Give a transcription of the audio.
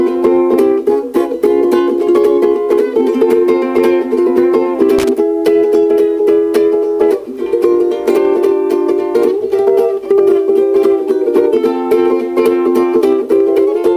(no speech)